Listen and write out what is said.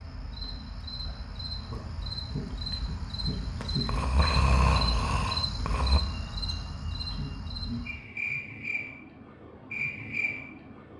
(no speech)